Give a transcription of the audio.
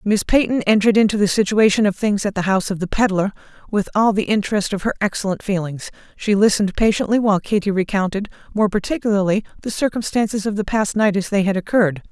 Miss Peyton entered into the situation of things at the house of the peddler with all the interest of her excellent feelings. She listened patiently while Katie recounted, more particularly, the circumstances of the past night as they had occurred.